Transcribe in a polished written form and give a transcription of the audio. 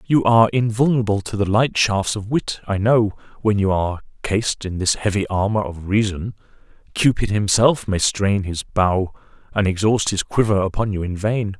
You are invulnerable to the light shafts of wit, I know, when you are cased in this heavy armour of reason. Cupid himself may strain his bow, and exhaust his quiver upon you in vain.